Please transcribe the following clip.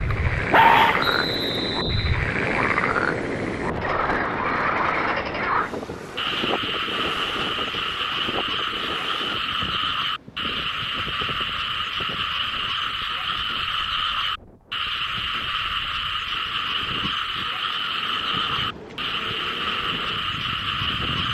(no speech)